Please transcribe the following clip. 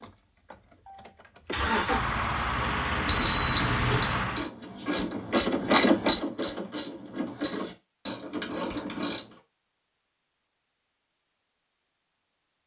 (no speech)